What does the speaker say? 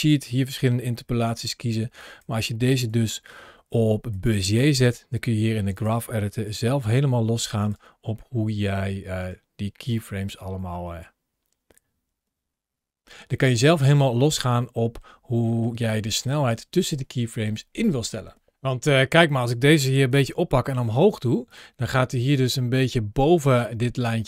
sheet, hier verschillende interpolaties kiezen. Maar als je deze dus op Bezier zet, dan kun je hier in de Graph Editor zelf helemaal losgaan op hoe jij die keyframes allemaal... Dan kan je zelf helemaal losgaan op hoe jij de snelheid tussen de keyframes in wil stellen. Want kijk maar, als ik deze hier een beetje oppak en omhoog doe, dan gaat hij hier dus een beetje boven dit lijntje